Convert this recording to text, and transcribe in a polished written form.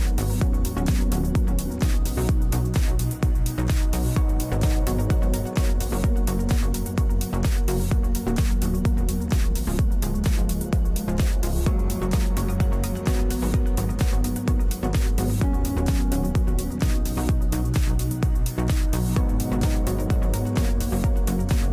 (no speech)